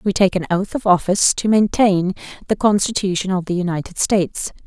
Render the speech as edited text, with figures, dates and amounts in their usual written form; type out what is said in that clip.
We take an oath of office to maintain the Constitution of the United States.